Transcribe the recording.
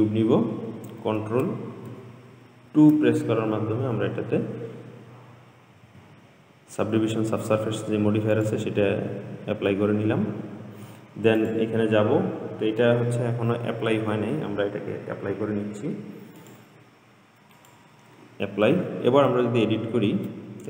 নিব control 2 press করার মাধ্যমে আমরা এটাতে সাবডিভিশন সাবসারফেস যে মডিফায়ার আছে সেটা অ্যাপ্লাই করে নিলাম। দেন এখানে যাব, তো এটা হচ্ছে এখনো অ্যাপ্লাই হয় নাই, আমরা এটাকে অ্যাপ্লাই করে নিচ্ছি। অ্যাপ্লাই। এবার আমরা যদি এডিট করি,